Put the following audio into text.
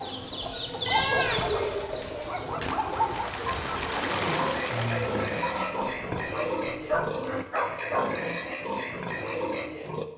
(no speech)